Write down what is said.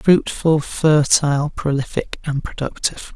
fruitful, fertile, prolific and productive.